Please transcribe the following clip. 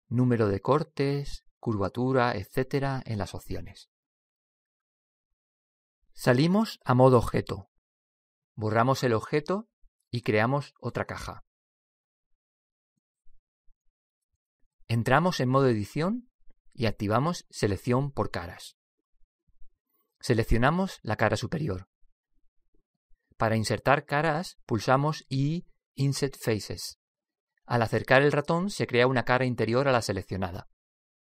número de cortes, curvatura, etc. en las opciones. Salimos a modo objeto. Borramos el objeto y creamos otra caja. Entramos en modo edición y activamos selección por caras. Seleccionamos la cara superior. Para insertar caras pulsamos y Insert Faces. Al acercar el ratón se crea una cara interior a la seleccionada.